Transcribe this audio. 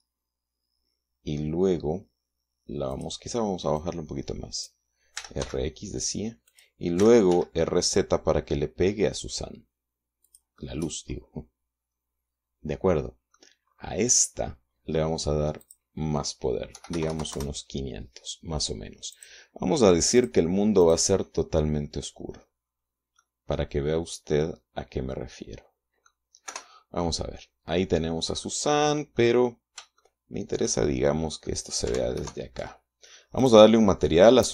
Y luego quizá vamos a bajarle un poquito más. RX decía. Y luego RZ para que le pegue a Susan. La luz, digo. De acuerdo. A esta le vamos a dar más poder. Digamos unos 500, más o menos. Vamos a decir que el mundo va a ser totalmente oscuro. Para que vea usted a qué me refiero. Vamos a ver. Ahí tenemos a Susan, pero me interesa, digamos, que esto se vea desde acá. Vamos a darle un material a